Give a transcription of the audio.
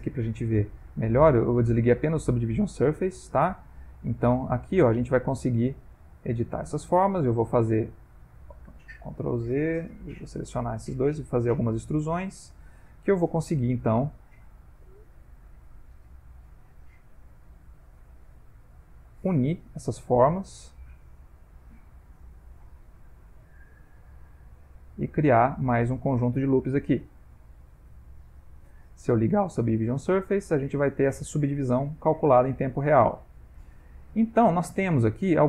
aqui para a gente ver melhor, eu desliguei apenas o Subdivision Surface, tá? Então aqui ó, a gente vai conseguir editar essas formas. Eu vou fazer Ctrl Z, vou selecionar esses dois e fazer algumas extrusões, que eu vou conseguir então unir essas formas e criar mais um conjunto de loops aqui. Se eu ligar o Subdivision Surface, a gente vai ter essa subdivisão calculada em tempo real. Então, nós temos aqui